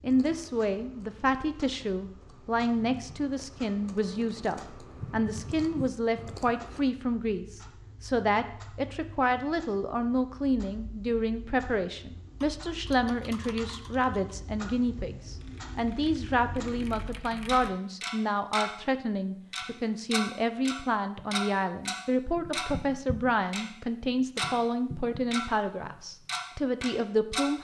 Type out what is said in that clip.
In this way, the fatty tissue lying next to the skin was used up, and the skin was left quite free from grease, so that it required little or no cleaning during preparation. Mr. Schlemmer introduced rabbits and guinea pigs, and these rapidly multiplying rodents now are threatening to consume every plant on the island. The report of Professor Bryan contains the following pertinent paragraphs. Activity of the plume